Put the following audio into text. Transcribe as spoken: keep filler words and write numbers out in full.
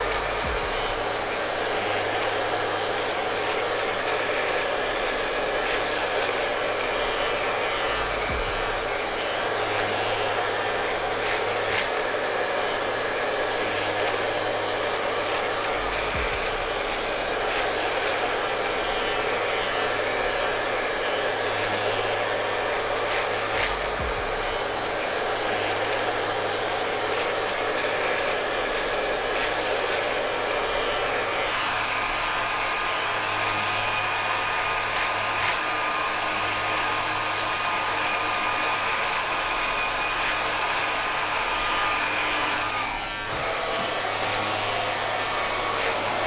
(no speech)